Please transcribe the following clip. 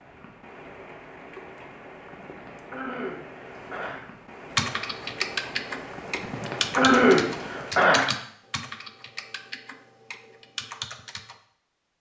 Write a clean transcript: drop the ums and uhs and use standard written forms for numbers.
(no speech)